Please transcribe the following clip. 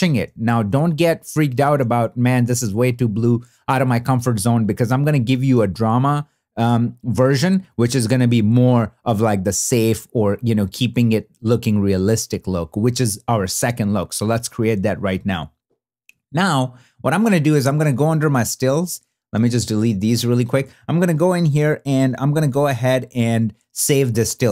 it. Now, don't get freaked out about, man, this is way too blue, out of my comfort zone, because I'm going to give you a drama version, which is going to be more of like the safe, or, you know, keeping it looking realistic look, which is our second look. So let's create that right now. Now, what I'm going to do is I'm going to go under my stills. Let me just delete these really quick. I'm going to go in here and I'm going to go ahead and save this still.